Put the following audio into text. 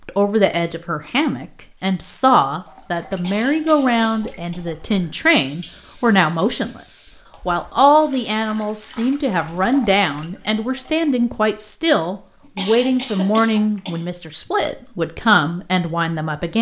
over the edge of her hammock and saw that the merry-go-round and the tin train were now motionless, while all the animals seemed to have run down and were standing quite still, waiting for morning when Mr. Split would come and wind them up again.